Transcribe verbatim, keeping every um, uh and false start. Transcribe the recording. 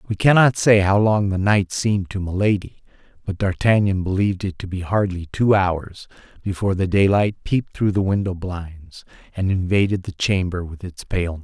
We cannot say how long the night seemed to Milady, but D'Artagnan believed it to be hardly two hours before the daylight peeped through the window blinds and invaded the chamber with its paleness.